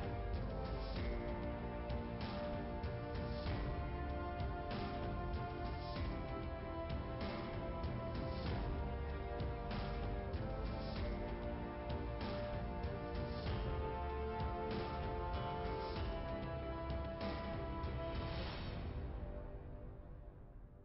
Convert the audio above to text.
(no speech)